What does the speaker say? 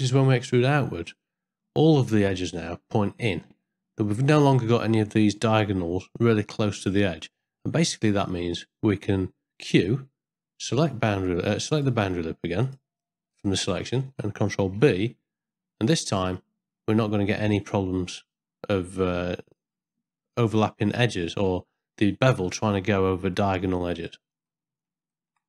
is when we extrude outward, all of the edges now point in. So we've no longer got any of these diagonals really close to the edge. And basically that means we can Q, select the boundary loop again from the selection, and Control B, and this time we're not going to get any problems of overlapping edges or the bevel trying to go over diagonal edges.